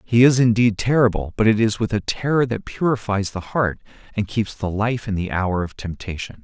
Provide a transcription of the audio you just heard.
He is indeed terrible, but it is with a terror that purifies the heart and keeps the life in the hour of temptation.